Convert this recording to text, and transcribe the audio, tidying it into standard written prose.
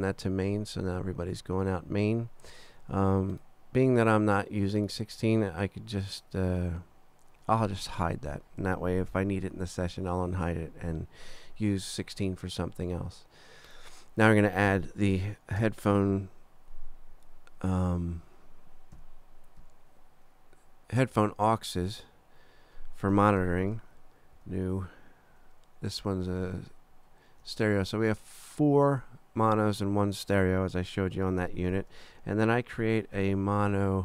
that to main, so now everybody's going out main. Being that I'm not using 16, I could just I'll just hide that, and that way if I need it in the session, I'll unhide it and use 16 for something else. Now we're going to add the headphone auxes for monitoring. New. This one's a stereo, so we have 4 monos and 1 stereo, as I showed you on that unit. And then I create a mono